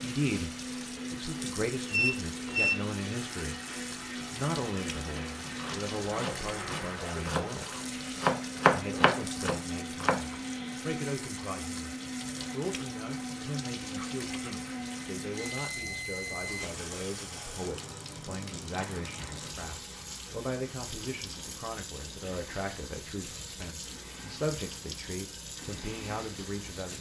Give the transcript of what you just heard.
Indeed, this is the greatest movement yet known in history, not only in Italy, but of a large part of the Barbarian world. I had never explained many times. Break it open, cried he. Rules we know, men may be concealed within it, so they will not be disturbed either by the ways of the poet displaying the exaggeration of his craft, or by the compositions of the chroniclers that are attractive at truth and suspense. The subjects they treat, from being out of the reach of other